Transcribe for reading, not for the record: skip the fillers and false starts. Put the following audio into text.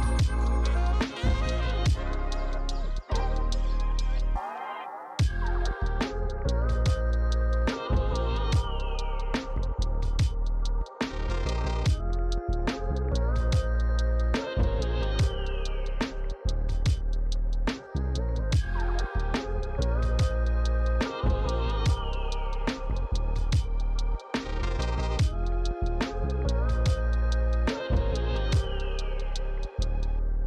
(no speech)